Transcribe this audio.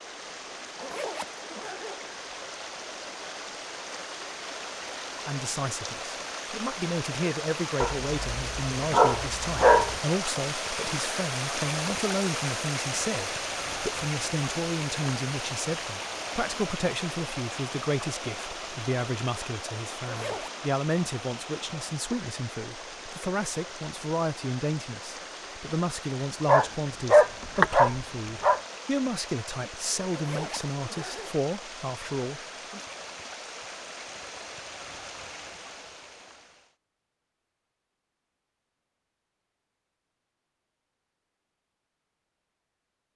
and decisiveness. It might be noted here that every great orator has been largely of this type, and also that his fame came not alone from the things he said, but from the stentorian tones in which he said them. Practical protection for the future is the greatest gift of the average muscular to his family. The alimentive wants richness and sweetness in food. The thoracic wants variety and daintiness, but the muscular wants large quantities of plain food. Your muscular type seldom makes an artist, for, after all,